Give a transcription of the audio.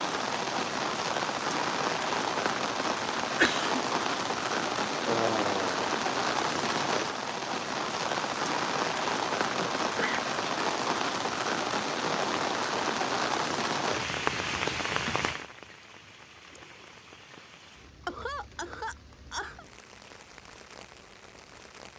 (no speech)